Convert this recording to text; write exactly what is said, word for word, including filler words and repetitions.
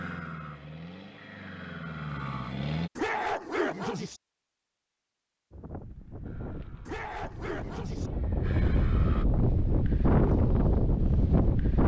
(no speech)